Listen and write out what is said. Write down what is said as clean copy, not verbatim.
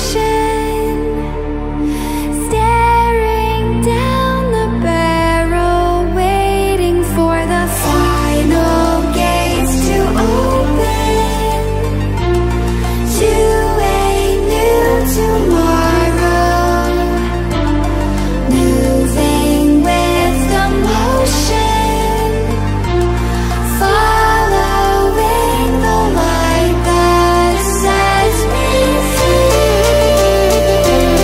staring down the barrel, waiting for the final gates to open to a new tomorrow, moving with the motion, following the light that sets me free.